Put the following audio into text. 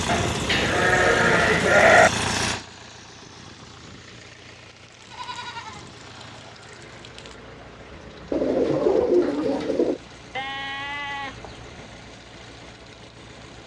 (no speech)